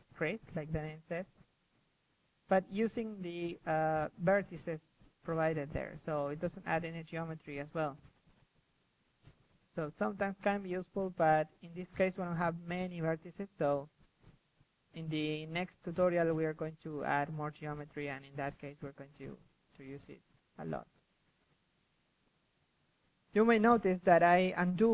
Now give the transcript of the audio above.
phrase, like the name says, but using the vertices provided there, so it doesn't add any geometry as well. So sometimes can be useful, but in this case we don't have many vertices, so in the next tutorial we are going to add more geometry, and in that case we're going to use it a lot. You may notice that I undo